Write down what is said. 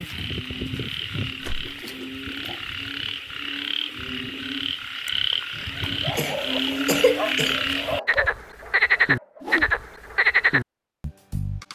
(no speech)